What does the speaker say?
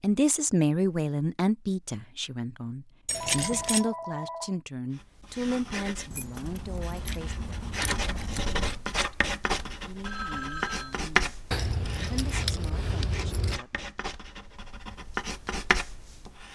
"And this is Mary Whalen and Pita," she went on. Mrs. Kendall clasped in turn 2 limp hands belonging to a white-faced girl.